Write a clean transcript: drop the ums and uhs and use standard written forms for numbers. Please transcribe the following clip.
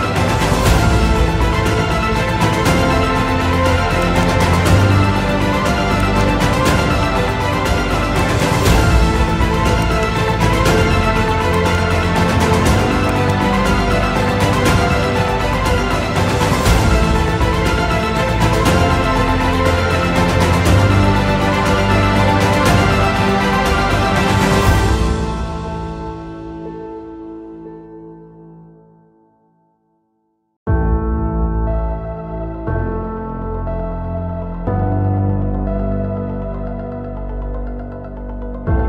(no speech)